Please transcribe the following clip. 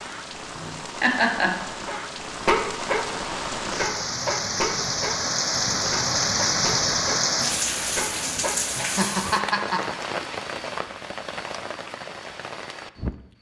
(no speech)